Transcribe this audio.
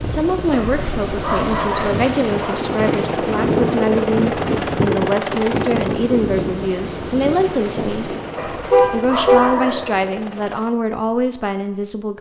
Some of my workfolk acquaintances were regular subscribers to Blackwoods Magazine and the Westminster and Edinburgh reviews, and they lent them to me. We grow strong by striving, led onward always by an invisible